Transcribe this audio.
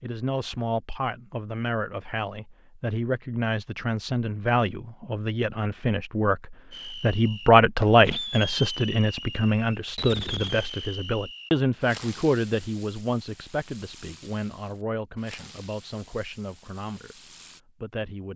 It is no small part of the merit of Halley that he recognized the transcendent value of the yet unfinished work, that he brought it to light and assisted in its becoming understood to the best of his ability. It is in fact recorded that he was once expected to speak when on a royal commission about some question of chronometers, but that he would